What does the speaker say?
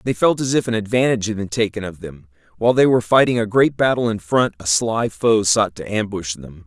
They felt as if an advantage had been taken of them. While they were fighting a great battle in front, a sly foe sought to ambush them.